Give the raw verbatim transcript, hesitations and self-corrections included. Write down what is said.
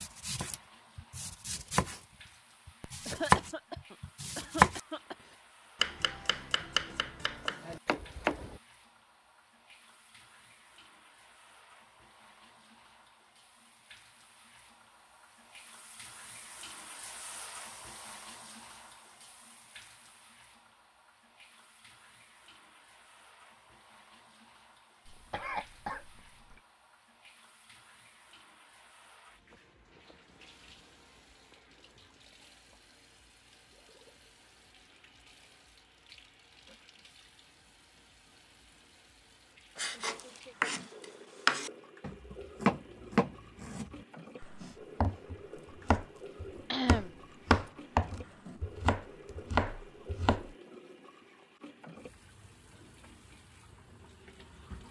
(no speech)